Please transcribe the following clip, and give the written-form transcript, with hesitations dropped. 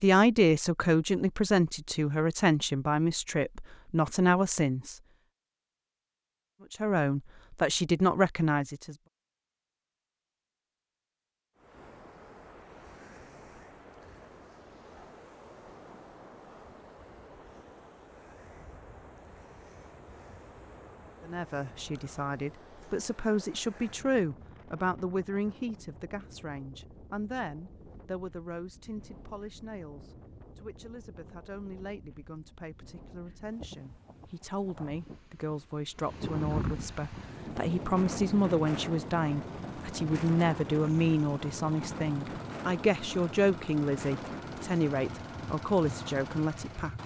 The idea so cogently presented to her attention by Miss Tripp not an hour since, much her own, that she did not recognise it as. Than ever, she decided. But suppose it should be true about the withering heat of the gas range. And then there were the rose-tinted polished nails, to which Elizabeth had only lately begun to pay particular attention. He told me, the girl's voice dropped to an awed whisper, that he promised his mother when she was dying that he would never do a mean or dishonest thing. I guess you're joking, Lizzie. At any rate, I'll call it a joke and let it pass.